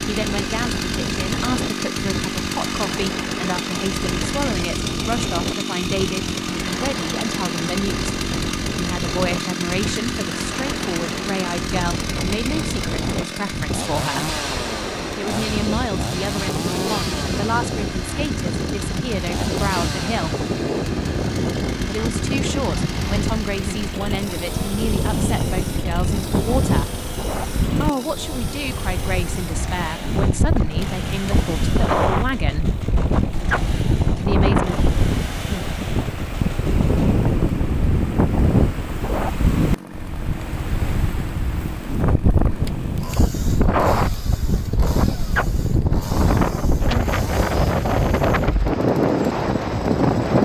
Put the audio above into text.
He then went down to the kitchen, asked the cook for a cup of hot coffee, and after hastily swallowing it, rushed off to find David, ready and tell them the news. He had a boyish admiration for the straightforward, grey-eyed girl and made no secret of his preference for her. It was nearly a mile to the other end of the pond, and the last group of skaters had disappeared over the brow of the hill. But it was too short. When Tom Gray seized one end of it, he nearly upset both the girls into the water. "Oh, what shall we do?" cried Grace in despair, when suddenly there came the thought of the little wagon. To the amazement